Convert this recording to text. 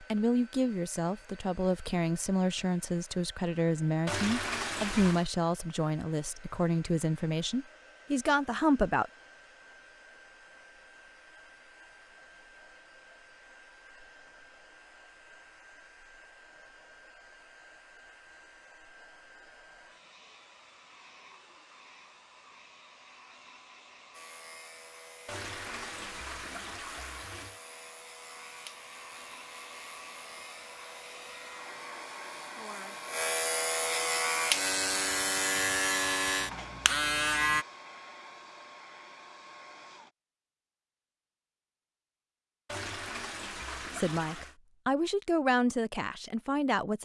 And will you give yourself the trouble of carrying similar assurances to his creditors in Meryton, of whom I shall subjoin a list according to his information? He's got the hump about. Said Mike. I wish you'd go round to the cache and find out what's